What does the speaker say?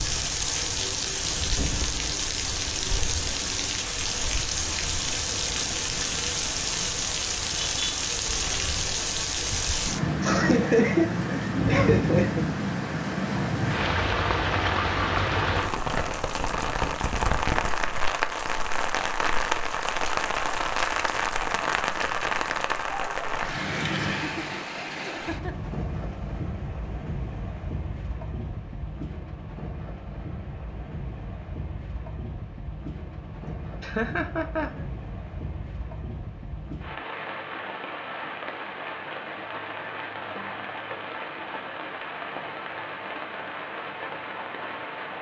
(no speech)